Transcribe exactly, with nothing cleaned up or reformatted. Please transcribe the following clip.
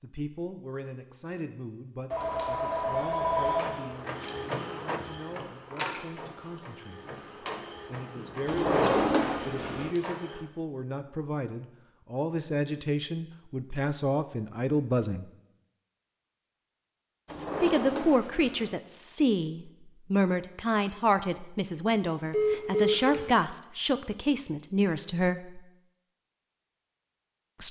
The people were in an excited mood, but, like a swarm of frightened bees, seemed hard to know at what point to concentrate. And it was very likely that if leaders of the people were not provided, all this agitation would pass off in idle buzzing. "Think of the poor creatures at sea," murmured kind-hearted Missus Wendover, as a sharp gust shook the casement nearest to her.